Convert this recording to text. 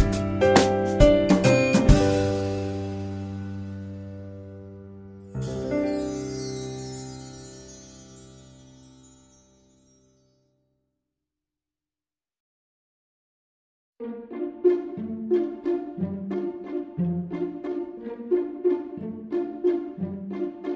(no speech)